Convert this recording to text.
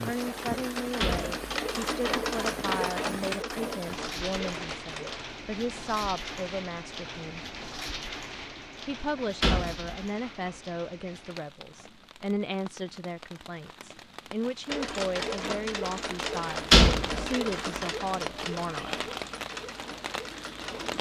Turning suddenly away, he stood before the fire and made a pretense of warming himself, but his sobs overmastered him. He published, however, a manifesto against the rebels, and an answer to their complaints, in which he employed a very lofty style, suited to so haughty a monarch.